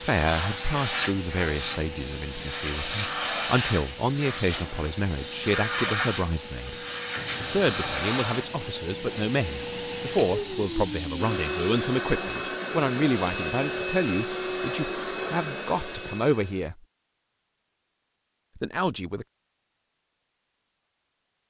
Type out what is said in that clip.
Fair had passed through the various stages of intimacy with her, until, on the occasion of Polly's marriage, she had acted as her bridesmaid. The 3rd Battalion will have its officers, but no men. The 4th will probably have a rendezvous and some equipment. What I'm really writing about is to tell you that you have got to come over here. Then Algy with a